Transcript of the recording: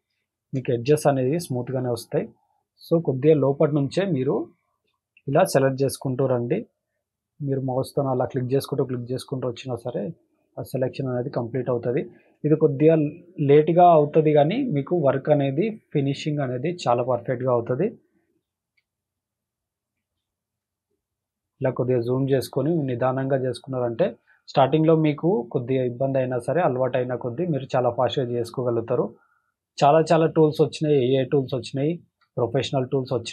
మీకు ఎడ్జెస్ అనేది స్మూత్గానే వస్తాయి. సో కొద్దిగా లోపటి నుంచే మీరు ఇలా సెలెక్ట్ చేసుకుంటూ రండి. మీరు మౌస్తో అలా క్లిక్ చేసుకుంటూ వచ్చినా సరే ఆ సెలెక్షన్ అనేది కంప్లీట్ అవుతుంది. ఇది కొద్దిగా లేట్గా అవుతుంది కానీ మీకు వర్క్ అనేది ఫినిషింగ్ అనేది చాలా పర్ఫెక్ట్గా అవుతుంది. ఇలా కొద్దిగా జూమ్ చేసుకొని నిదానంగా చేసుకున్నారంటే స్టార్టింగ్లో మీకు కొద్దిగా ఇబ్బంది అయినా సరే అలవాటు అయినా కొద్దీ మీరు చాలా ఫాస్ట్గా చేసుకోగలుగుతారు. చాలా టూల్స్ వచ్చినాయి, ఏఐ టూల్స్ వచ్చినాయి, ప్రొఫెషనల్ టూల్స్ వచ్చినాయి.